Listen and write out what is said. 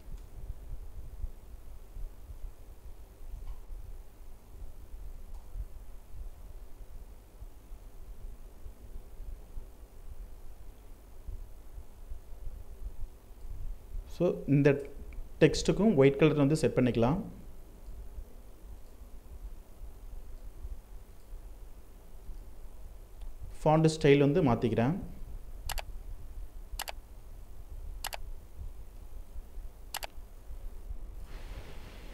So இந்த டெக்ஸ்ட்டுக்கும் white colour வந்து set பண்ணிக்கலாம். ஃபாண்ட் ஸ்டைல் வந்து மாற்றிக்கிறேன்.